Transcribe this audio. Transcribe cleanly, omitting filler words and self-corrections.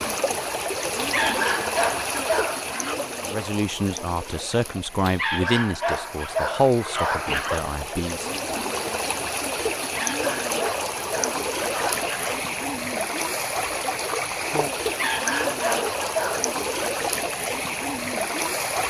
Resolutions are to circumscribe within this discourse the whole stock of matter I have been saying.